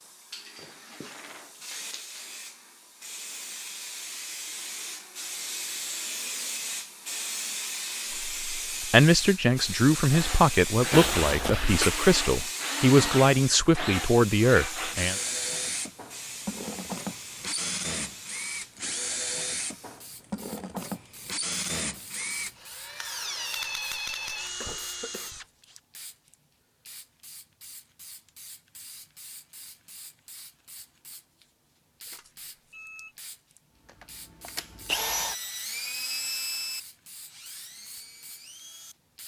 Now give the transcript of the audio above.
And Mr. Jenks drew from his pocket what looked like a piece of crystal. He was gliding swiftly toward the earth, and